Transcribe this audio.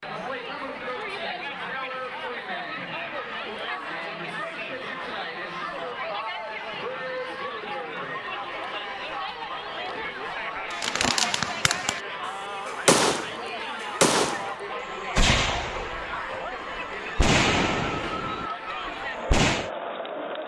(no speech)